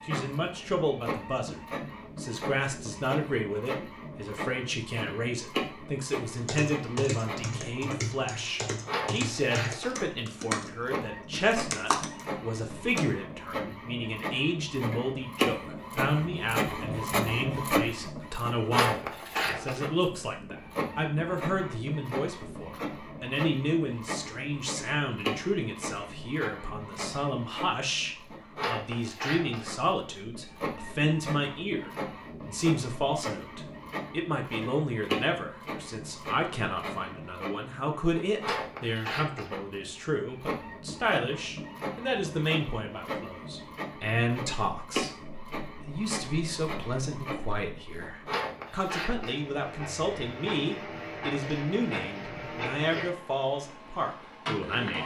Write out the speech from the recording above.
She's in much trouble about the buzzer. Says Grass does not agree with it, is afraid she can't raise it, thinks it was intended to live on decayed flesh. She said the serpent informed her that chestnut was a figurative term, meaning an aged and moldy joke, found me out and has named the place Tonawanda. Says it looks like that. I've never heard the human voice before, and any new and strange sound intruding itself here upon the solemn hush of these dreaming solitudes offends my ear and seems a false note. It might be lonelier than ever, for since I cannot find another one, how could it? They are uncomfortable, it is true, but stylish, and that is the main point about clothes. Anne talks. It used to be so pleasant and quiet here. Consequently, without consulting me, it has been new named Niagara Falls Park. Ooh, and I named